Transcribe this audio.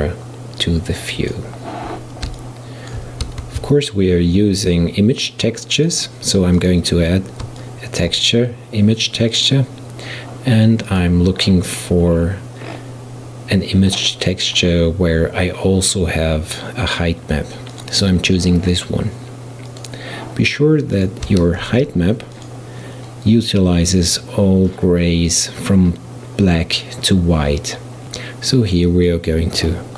to the view. Of course, we are using image textures, so I'm going to add a texture, image texture, and I'm looking for an image texture where I also have a height map. So I'm choosing this one. Be sure that your height map utilizes all grays from black to white. So here we are going to